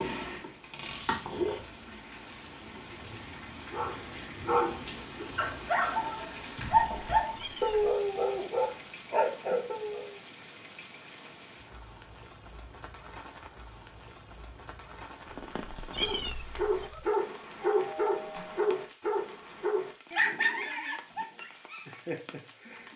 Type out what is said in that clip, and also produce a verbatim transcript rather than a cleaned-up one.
(no speech)